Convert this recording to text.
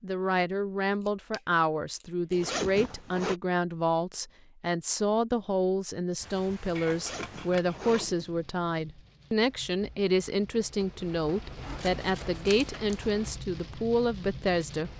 The writer rambled for hours through these great underground vaults and saw the holes in the stone pillars where the horses were tied. In connection, it is interesting to note that at the gate entrance to the Pool of Bethesda